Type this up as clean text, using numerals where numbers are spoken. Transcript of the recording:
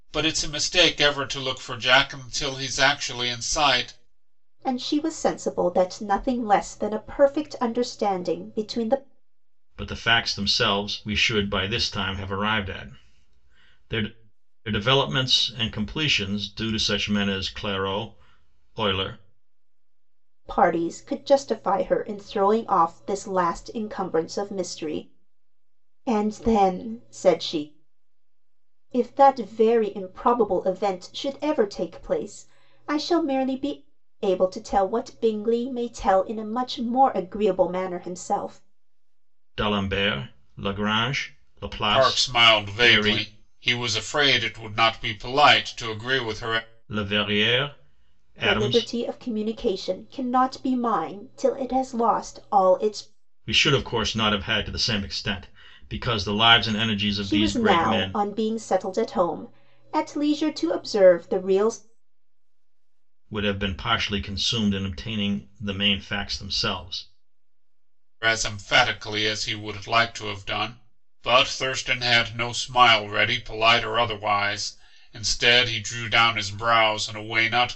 But it's a mistake ever to look for Jack until he's actually in sight." And she was sensible that nothing less than a perfect understanding between the But the facts themselves we should by this time have arrived at. Their developments and completions, due to such men as Clairaut, Euler, parties could justify her in throwing off this last encumbrance of mystery. "And then," said she, "if that very improbable event should ever take place, I shall merely be able to tell what Bingley may tell in a much more agreeable manner himself." D'Alembert, Lagrange, Laplace. Park smiled vaguely. He was afraid it would not be polite to agree with her. Leverrier, Adams. "The liberty of communication cannot be mine till it has lost all its..." We should of course not have had to the same extent, because the lives and energies of these great men... She was now, on being settled at home, at leisure to observe the real... would have been partially consumed in obtaining the main facts themselves, as emphatically as he would like to have done. But Thurston had no smile ready, polite or otherwise. Instead, he drew down his brows in a way not